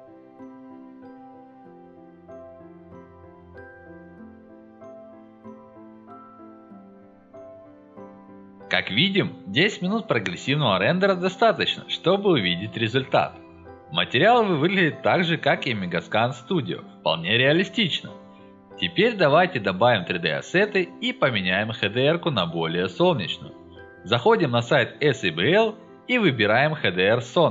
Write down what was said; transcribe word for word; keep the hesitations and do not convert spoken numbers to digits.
Как видим, десять минут прогрессивного рендера достаточно, чтобы увидеть результат. Материал выглядит так же, как и Megascan Studio, вполне реалистично. Теперь давайте добавим три дэ ассеты и поменяем эйч ди ар-ку на более солнечную. Заходим на сайт эс и би эл и выбираем эйч ди ар Son.